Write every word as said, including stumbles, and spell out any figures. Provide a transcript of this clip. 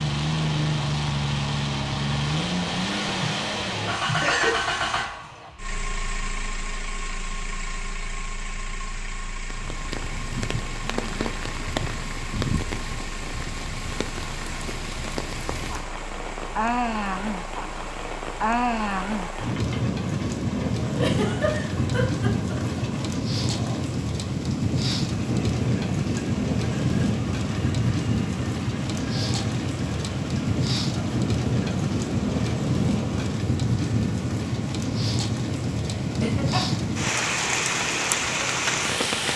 Ah. Ah.